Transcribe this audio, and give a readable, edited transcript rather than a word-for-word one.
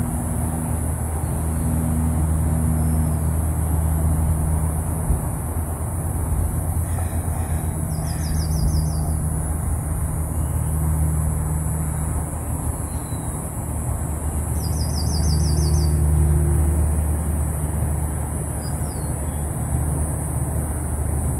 (no speech)